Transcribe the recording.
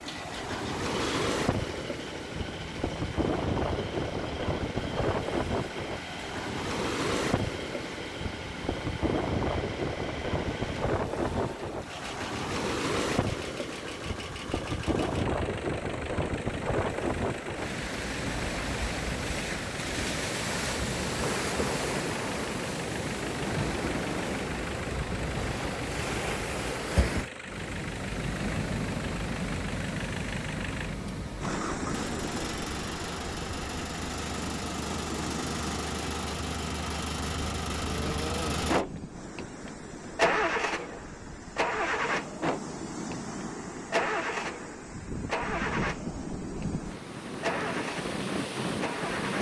(no speech)